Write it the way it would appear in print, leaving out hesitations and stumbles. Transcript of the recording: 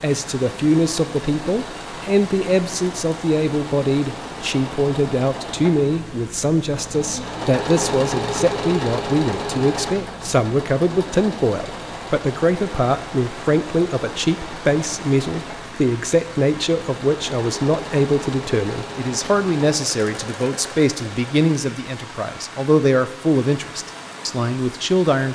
As to the fewness of the people, and the absence of the able-bodied, she pointed out to me, with some justice, that this was exactly what we were to expect. Some were covered with tinfoil, but the greater part were frankly of a cheap base metal, the exact nature of which I was not able to determine. It is hardly necessary to devote space to the beginnings of the enterprise, although they are full of interest. It's lined with chilled iron